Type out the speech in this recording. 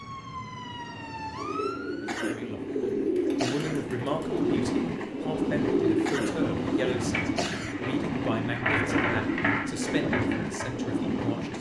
A woman with remarkable beauty, half buried in a full-term yellow satin, reading by magnificent lamp, suspended from the centre of the arched